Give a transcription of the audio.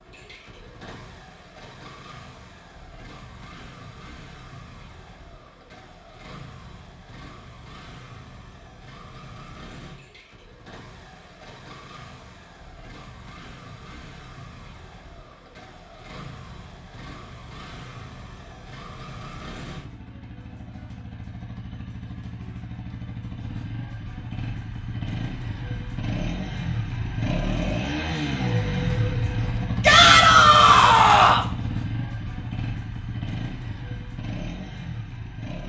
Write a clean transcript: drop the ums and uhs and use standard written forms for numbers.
Get off!